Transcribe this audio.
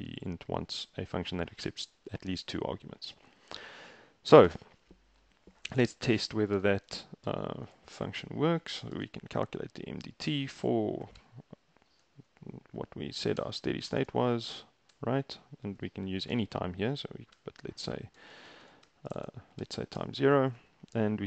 int wants a function that accepts at least 2 arguments. So let's test whether that function works. We can calculate the MDT for what we said our steady state was, right? And we can use any time here. So but let's say time 0, and we